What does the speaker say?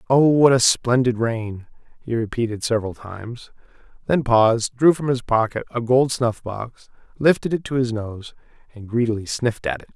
"Oh, what a splendid rain," he repeated several times, then paused, drew from his pocket a gold snuff-box, lifted it to his nose, and greedily sniffed at it.